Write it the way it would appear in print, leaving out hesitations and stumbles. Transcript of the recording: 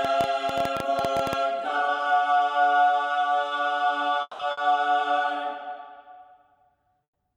(no speech)